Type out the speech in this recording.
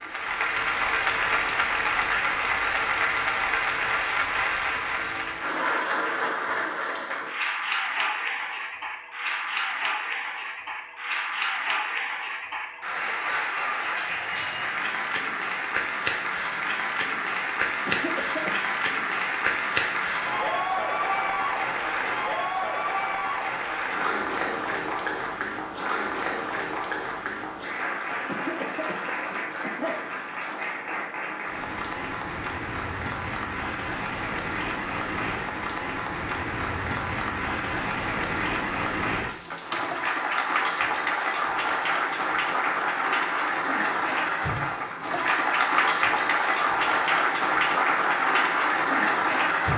(no speech)